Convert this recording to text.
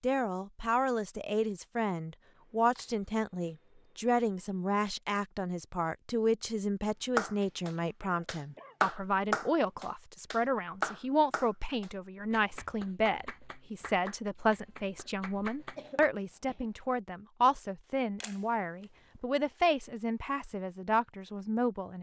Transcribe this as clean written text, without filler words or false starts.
Daryl, powerless to aid his friend, watched intently, dreading some rash act on his part to which his impetuous nature might prompt him. I'll provide an oilcloth to spread around so he won't throw paint over your nice clean bed, he said to the pleasant-faced young woman, alertly stepping toward them, also thin and wiry, but with a face as impassive as the doctor's was mobile and